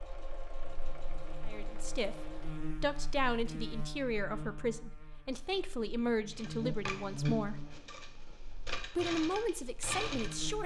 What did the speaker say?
Tired and stiff, ducked down into the interior of her prison, and thankfully emerged into liberty once more. But in the moments of excitement, it's short.